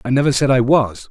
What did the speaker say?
I never said I was.